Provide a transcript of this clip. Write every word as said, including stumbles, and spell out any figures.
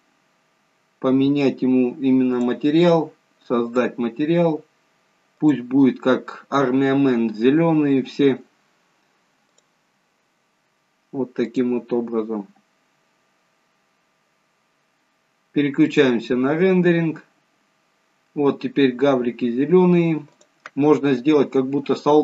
поменять ему именно материал, создать материал. Пусть будет как Армия-мен, зеленые все. Вот таким вот образом. Переключаемся на рендеринг. Вот теперь гаврики зеленые. Можно сделать как будто солдаты.